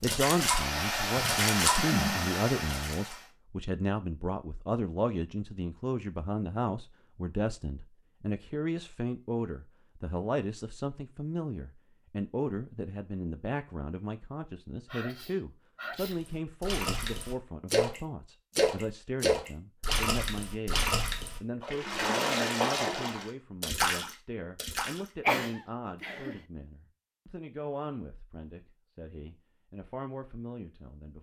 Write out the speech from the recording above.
It dawned upon him to let down the puma and the other animals, which had now been brought with other luggage into the enclosure behind the house, were destined, and a curious faint odor, the holitis of something familiar, an odor that had been in the background of my consciousness hitherto, suddenly came forward into the forefront of my thoughts. As I stared at them, they met my gaze, and then first one and then another turned away from my direct stare and looked at me in an odd, furtive manner. "Something to go on with, Prendick," said he, in a far more familiar tone than before.